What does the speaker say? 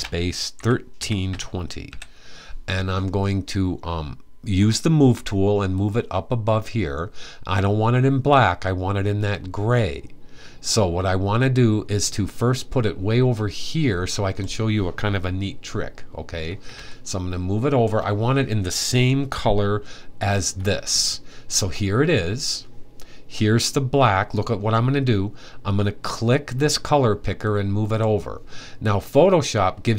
space 1320. And I'm going to use the move tool and move it up above here. I don't want it in black, I want it in that gray. So what I want to do is to first put it way over here so I can show you a kind of a neat trick, okay? So I'm going to move it over. I want it in the same color as this. So here it is. Here's the black. Look at what I'm going to do. I'm going to click this color picker and move it over. Now Photoshop gives